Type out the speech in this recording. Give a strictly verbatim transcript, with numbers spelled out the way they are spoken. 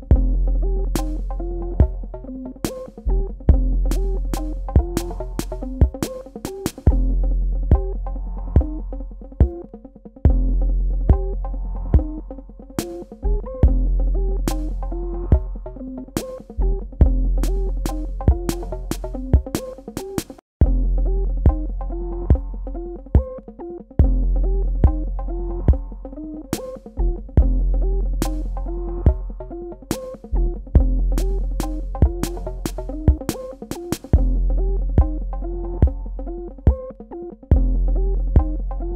(no speech)